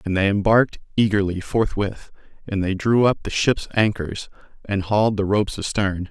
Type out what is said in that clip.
And they embarked eagerly forthwith, and they drew up the ship's anchors, and hauled the ropes astern.